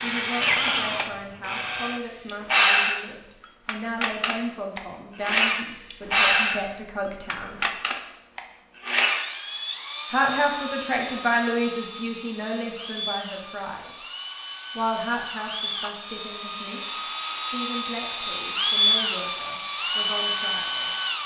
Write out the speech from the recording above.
We have watched the girlfriend house followed its master adrift, and now laid hands on Tom, vowing would take him back to Coketown. Harthouse was attracted by Louise's beauty no less than by her pride. While Harthouse was thus setting his net, Stephen Blackpool, the mill worker, was on trial.